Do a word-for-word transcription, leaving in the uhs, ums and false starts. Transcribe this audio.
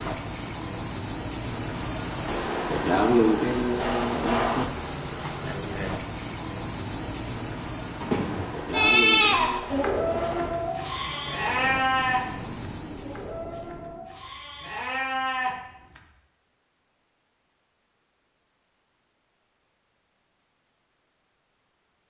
Wala mungkin.